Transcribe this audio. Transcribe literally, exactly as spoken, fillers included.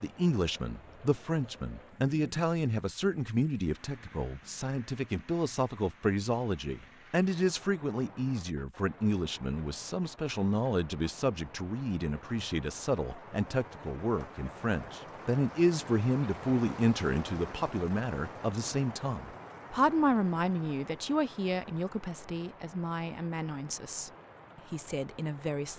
The Englishman, the Frenchman, and the Italian have a certain community of technical, scientific, and philosophical phraseology, and it is frequently easier for an Englishman with some special knowledge of his subject to read and appreciate a subtle and technical work in French than it is for him to fully enter into the popular matter of the same tongue. Pardon my reminding you that you are here in your capacity as my amanuensis, he said in a very slow